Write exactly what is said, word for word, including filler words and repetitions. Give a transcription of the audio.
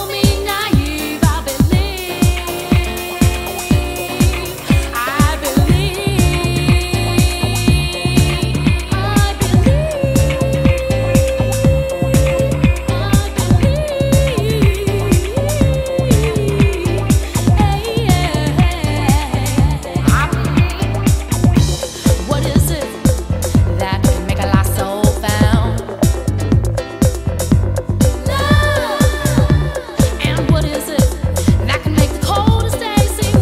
(no speech)